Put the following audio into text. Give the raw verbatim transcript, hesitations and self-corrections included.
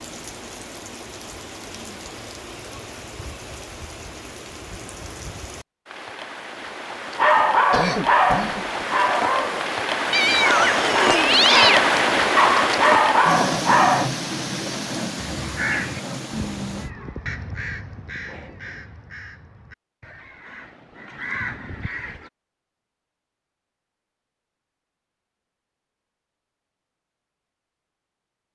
(no speech)